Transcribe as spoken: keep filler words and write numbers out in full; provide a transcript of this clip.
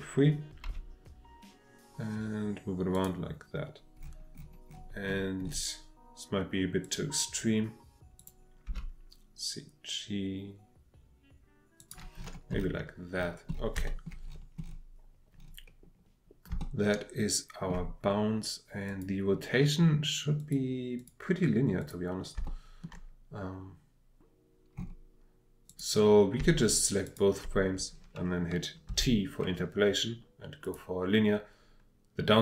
free and move it around like that. And this might be a bit too extreme. Let's see, G, maybe like that. Okay. That is our bounce, and the rotation should be pretty linear, to be honest. Um, so we could just select both frames and then hit T for interpolation and go for linear. The down